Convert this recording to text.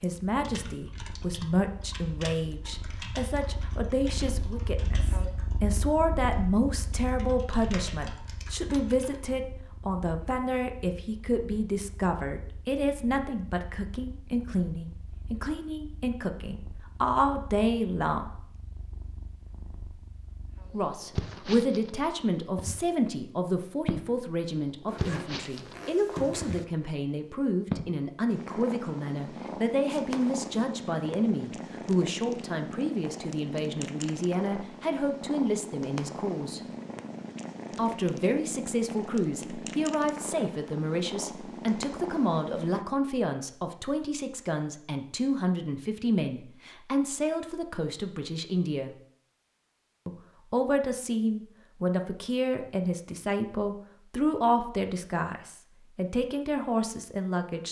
His Majesty was much enraged at such audacious wickedness, and swore that most terrible punishment should be visited on the offender if he could be discovered. It is nothing but cooking and cleaning and cooking all day long. Ross, with a detachment of 70 of the 44th Regiment of Infantry. In the course of the campaign, they proved in an unequivocal manner that they had been misjudged by the enemy, who a short time previous to the invasion of Louisiana had hoped to enlist them in his cause. After a very successful cruise, he arrived safe at the Mauritius and took the command of La Confiance of 26 guns and 250 men, and sailed for the coast of British India. Over the scene when the fakir and his disciple threw off their disguise, and taking their horses and luggage